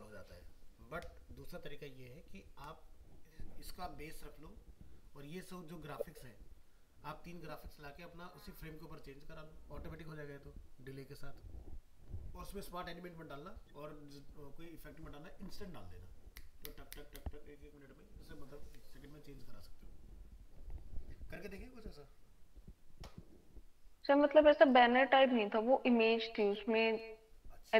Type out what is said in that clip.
हो जाता है। बट दूसरा तरीका ये है कि आप इसका बेस रख लो और ये सब जो ग्राफिक्स है आप 3 ग्राफिक्स लाके अपना उसी फ्रेम के ऊपर चेंज करा लो, ऑटोमेटिक हो जाएगा तो डिले के साथ। और उसमें स्मार्ट एनिमेट मत डालना और कोई इफेक्ट मत डालना, इंस्टेंट डाल देना, तो टक टक टक टक 1-1 मिनट में जैसे मतलब 1 सेकंड में चेंज करा सकते हो। करके देखिए कुछ ऐसा सर, मतलब ऐसा बैनर टाइप नहीं था, वो इमेज थी उसमें। अच्छा।